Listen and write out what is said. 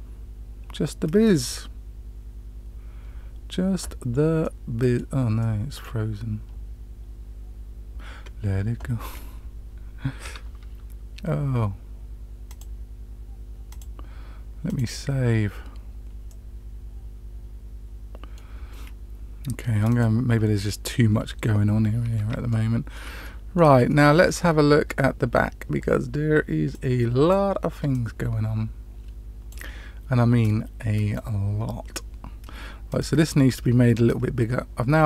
Just the biz. Just the biz. Oh no, it's frozen. Let it go. Oh. Let me save. Okay, I'm going. Maybe there's just too much going on here at the moment. Right, now let's have a look at the back, because there is a lot of things going on. And I mean a lot. Right, so this needs to be made a little bit bigger. I've now